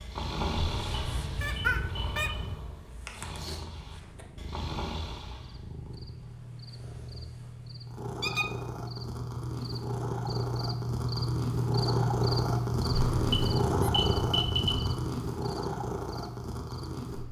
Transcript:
(no speech)